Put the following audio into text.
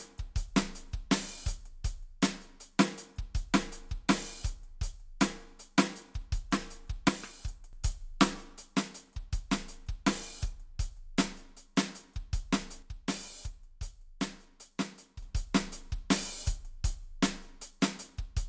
(no speech)